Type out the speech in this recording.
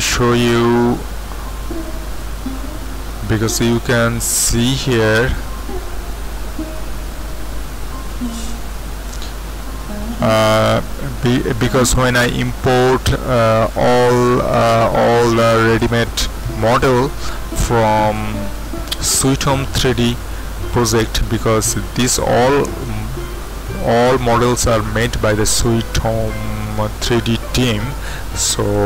show you, because you can see here because when I import all ready-made model from Sweet Home 3D project, because these all models are made by the Sweet Home 3D team, so